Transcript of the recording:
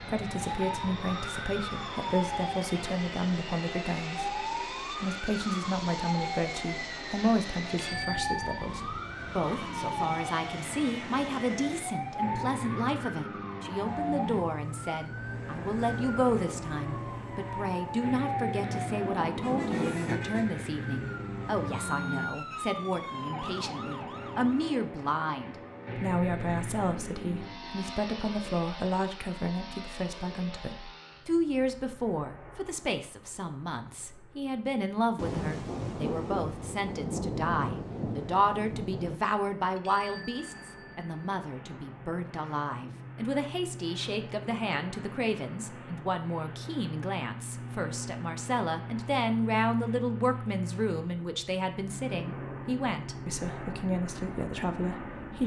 Predators appear to need my anticipation, like those therefore who turn the damned upon the gridirons. And as patience is not my dominant virtue, I am always tempted to thrash those devils. Both, so far as I can see, might have a decent and pleasant life of it. She opened the door and said, "I will let you go this time, but pray do not forget to say what I told you when you return this evening." "Oh yes, I know," said Wharton impatiently. "A mere blind." "Now we are by ourselves," said he, and he spread upon the floor a large cover and emptied the first bag onto it. 2 years before, for the space of some months, he had been in love with her. They were both sentenced to die, the daughter to be devoured by wild beasts, and the mother to be burnt alive. And with a hasty shake of the hand to the Cravens, and one more keen glance, first at Marcella, and then round the little workman's room in which they had been sitting, he went, looking earnestly at the traveller.